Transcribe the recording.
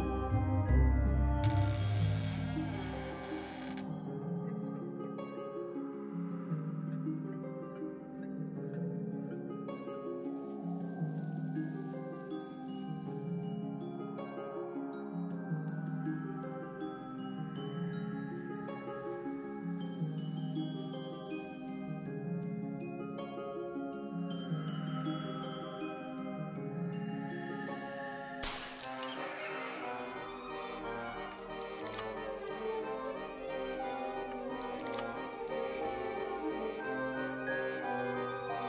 (no speech)